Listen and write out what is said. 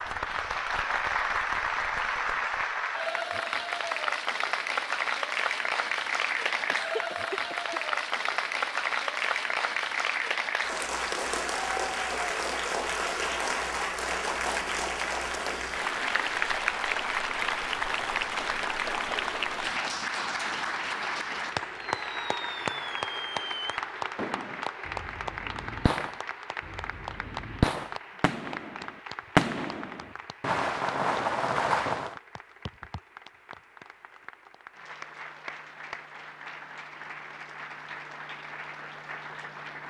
(no speech)